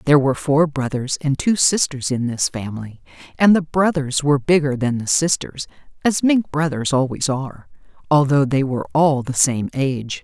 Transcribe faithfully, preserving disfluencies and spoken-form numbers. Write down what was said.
There were four brothers and two sisters in this family, and the brothers were bigger than the sisters, as mink brothers always are, although they were all the same age.